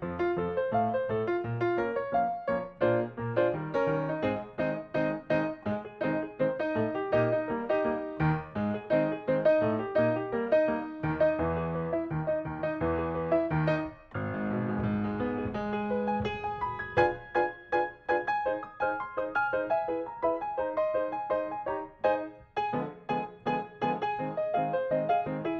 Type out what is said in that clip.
(no speech)